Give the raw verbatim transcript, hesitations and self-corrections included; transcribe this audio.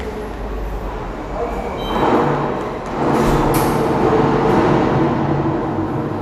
(no speech)